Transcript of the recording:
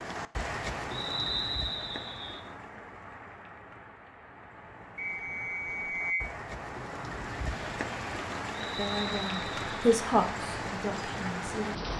His house,